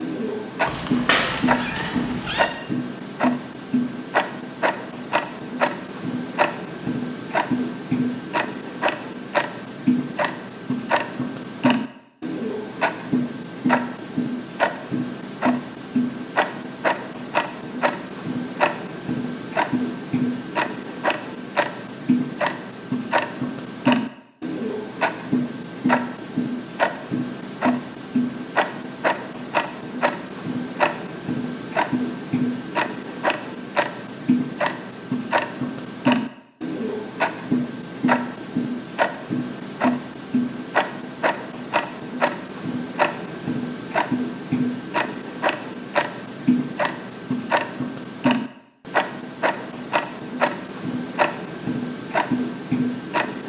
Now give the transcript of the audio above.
(no speech)